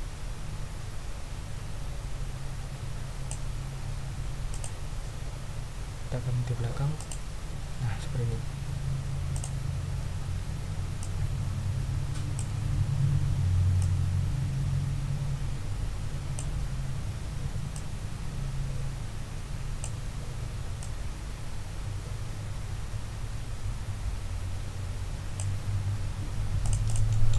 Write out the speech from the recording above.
Kita akan di belakang. Nah, seperti ini.